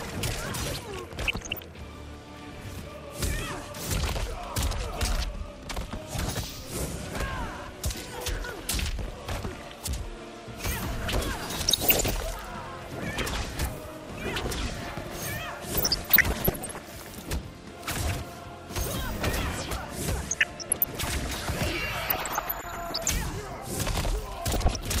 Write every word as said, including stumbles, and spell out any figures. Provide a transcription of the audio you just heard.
(no speech)